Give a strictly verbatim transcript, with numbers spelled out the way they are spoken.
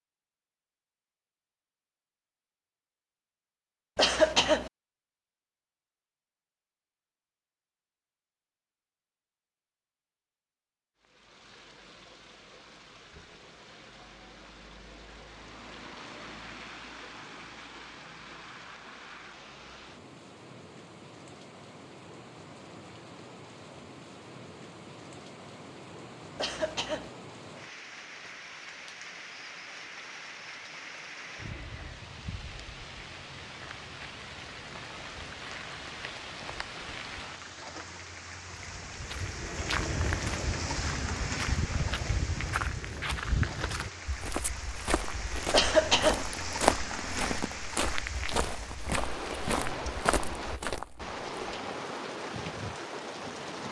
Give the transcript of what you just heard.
(no speech)